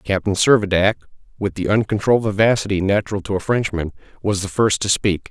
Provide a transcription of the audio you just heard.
Captain Servadac, with the uncontrolled vivacity natural to a Frenchman, was the first to speak.